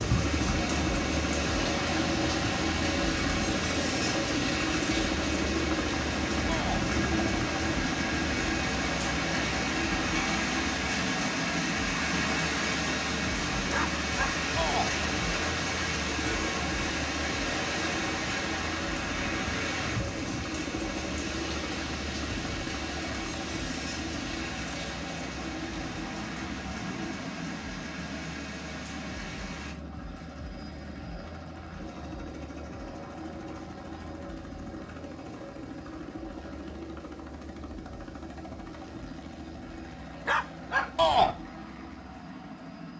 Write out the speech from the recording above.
(no speech)